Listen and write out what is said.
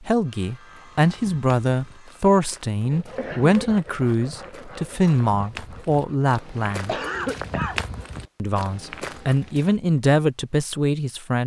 Helgi and his brother Thorstein went on a cruise to Finnmark or Lapland. And even endeavored to persuade his friend